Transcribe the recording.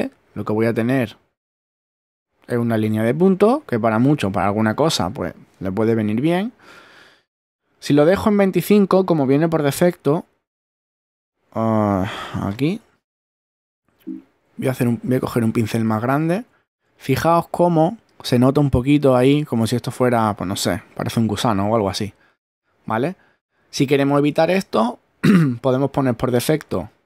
lo que voy a tener es una línea de puntos, que para muchos, para alguna cosa, pues le puede venir bien. Si lo dejo en 25, como viene por defecto, aquí, voy a coger un pincel más grande. Fijaos cómo se nota un poquito ahí, como si esto fuera, pues no sé, parece un gusano o algo así, ¿vale? Si queremos evitar esto, podemos poner por defecto